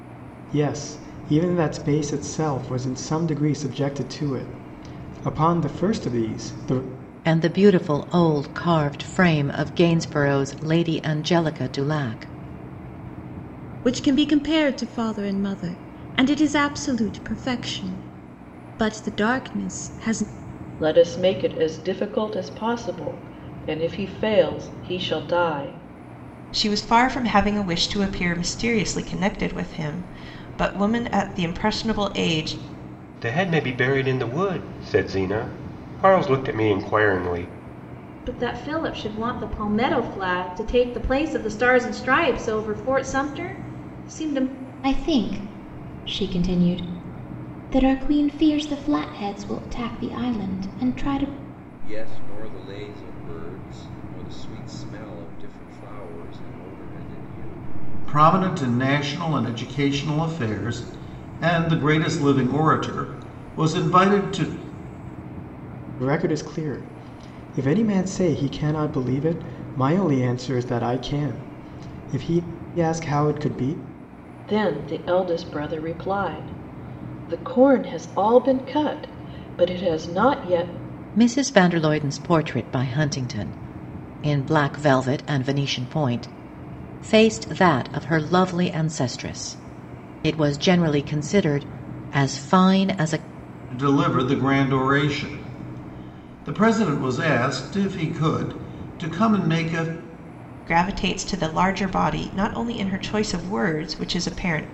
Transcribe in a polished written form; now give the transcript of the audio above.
Yes, even that space itself was in some degree subjected to it. Upon the first of these, and the beautiful old carved frame of Gainsborough's Lady Angelica Dulac, which can be compared to Father and Mother, and it is absolute perfection. But the darkness has... Let us make it as difficult as possible, and if he fails, he shall die. She was far from having a wish to appear mysteriously connected with him, but woman at the impressionable age... The head may be buried in the wood, said Zena. Charles looked at me inquiringly. But that Philip should want the Palmetto flag to take the place of the Stars and Stripes over Fort Sumter seemed to... I think, she continued, that our queen fears the Flatheads will attack the island and try to... Yes, nor the lays of birds, nor the sweet smell of different flowers and odor than you. Prominent in national and educational affairs, and the greatest living orator, was invited to... The record is clear. If any man say he cannot believe it, my only answer is that I can. If he ask how it could be... Then the eldest brother replied, The corn has all been cut, but it has not yet... Mrs. van der Luyden's portrait by Huntington, in black velvet and Venetian point, faced that of her lovely ancestress. It was generally considered as fine as a... delivered the grand oration. The president was asked, if he could, to come and make a... gravitates to the larger body, not only in her choice of words, which is apparent